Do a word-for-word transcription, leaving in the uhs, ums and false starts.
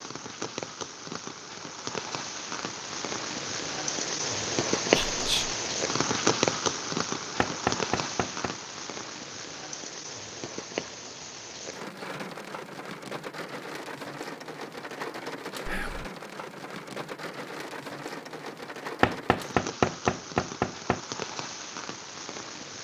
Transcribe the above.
(no speech)